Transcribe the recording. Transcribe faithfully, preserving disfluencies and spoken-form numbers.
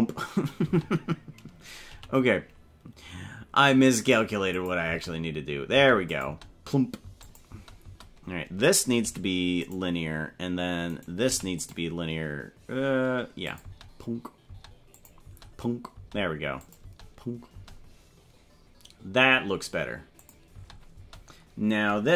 Okay. I miscalculated what I actually need to do. There we go. Plump. Alright, this needs to be linear, and then this needs to be linear. Uh, yeah. Punk. Punk. There we go. Punk. That looks better. Now this